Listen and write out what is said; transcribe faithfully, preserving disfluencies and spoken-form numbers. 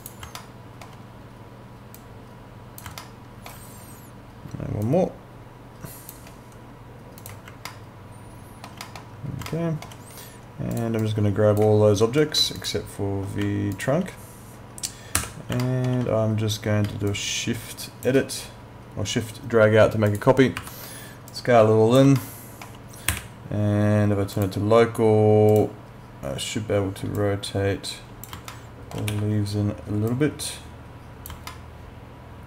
And one more. Okay. And I'm just going to grab all those objects except for the trunk. And I'm just going to do a shift edit or shift drag out to make a copy. Scale it all in. And if I turn it to local, I should be able to rotate all the leaves in a little bit.